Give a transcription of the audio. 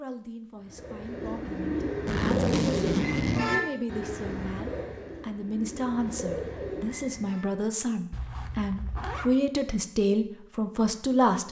Aldin for his fine compliment asked the president, "Who may be this young man?" And the minister answered, "This is my brother's son," and related his tale from first to last.